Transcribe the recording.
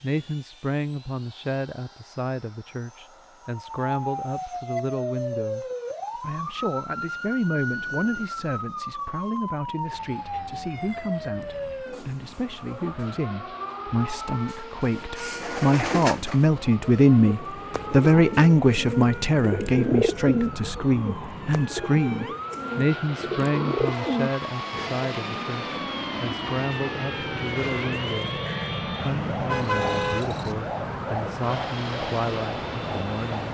Nathan sprang upon the shed at the side of the church and scrambled up to the little window. I am sure at this very moment one of his servants is prowling about in the street to see who comes out, and especially who goes in. My stomach quaked. My heart melted within me. The very anguish of my terror gave me strength to scream, and scream. Nathan sprang upon the shed at the side of the church and scrambled up to the little window. Unutterably beautiful in the softening twilight of the morning.